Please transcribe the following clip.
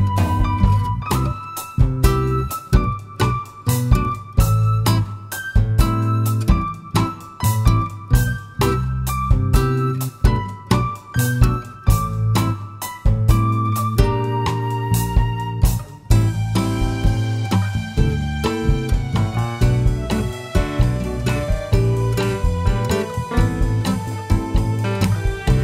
(no speech)